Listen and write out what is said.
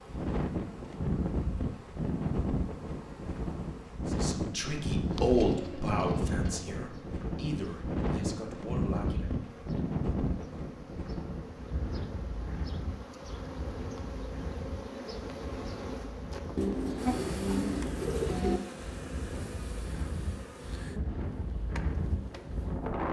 There's some tricky old power fence here. Either it's got water lock in it.